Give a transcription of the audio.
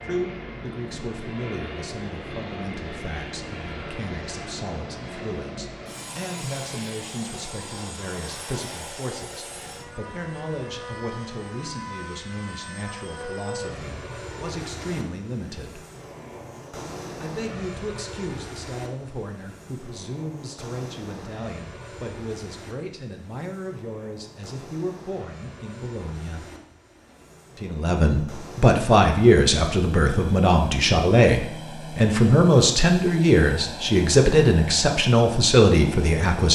True, the Greeks were familiar with some of the fundamental facts of the mechanics of solids and fluids, and had some notions respecting various physical forces, but their knowledge of what until recently was known as natural philosophy was extremely limited. I beg you to excuse the style of a foreigner who presumes to write you in Italian, but who is as great an admirer of yours as if he were born in Bologna. 1811, but 5 years after the birth of Madame du Châtelet, and from her most tender years she exhibited an exceptional facility for the acquisition